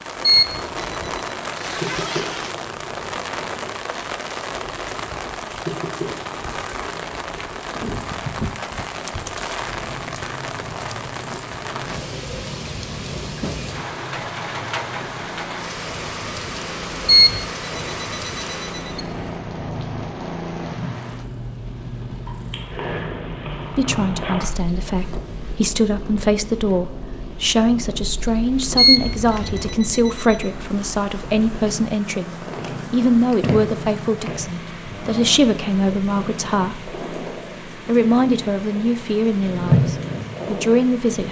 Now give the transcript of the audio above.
He tried to understand the fact. He stood up and faced the door, showing such a strange, sudden anxiety to conceal Frederick from the sight of any person entering, even though it were the faithful Dixon, that a shiver came over Margaret's heart. It reminded her of the new fear in their lives, for during the visit